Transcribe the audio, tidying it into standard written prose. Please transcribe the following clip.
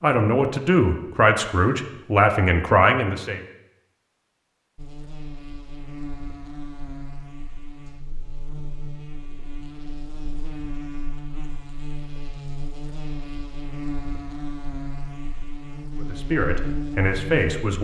"I don't know what to do," cried Scrooge, laughing and crying in the same. With the spirit, and his face was